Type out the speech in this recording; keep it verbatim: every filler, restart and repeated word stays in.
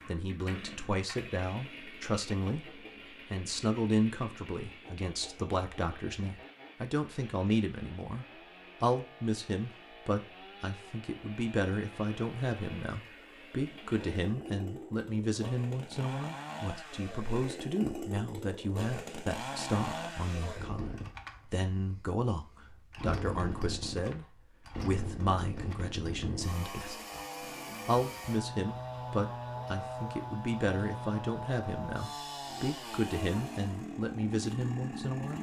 Then he blinked twice at Dal, trustingly, and snuggled in comfortably against the Black Doctor's neck. I don't think I'll need him anymore. I'll miss him, but I think it would be better if I don't have him now. Be good to him and let me visit him once in a while. What do you propose to do now that you have that star on your collar? Then go along, Doctor Arnquist said, with my congratulations and blessings. I'll miss him, but I think it would be better if I don't have him now. Be good to him and let me visit him once in a while.